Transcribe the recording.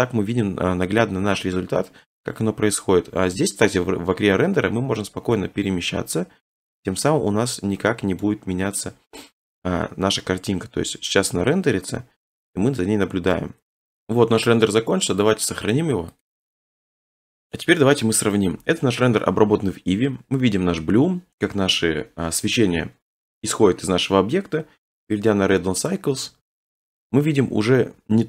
Так мы видим наглядно наш результат, как оно происходит. А здесь, кстати, в окне рендера мы можем спокойно перемещаться. Тем самым у нас никак не будет меняться наша картинка. То есть сейчас она рендерится, и мы за ней наблюдаем. Вот наш рендер закончился. Давайте сохраним его. А теперь давайте мы сравним. Это наш рендер, обработанный в Eevee. Мы видим наш Bloom, как наше свечение исходит из нашего объекта. Перейдя на Redline Cycles, мы видим уже не